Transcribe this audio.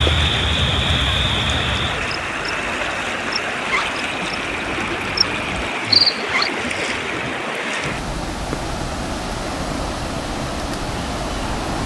(no speech)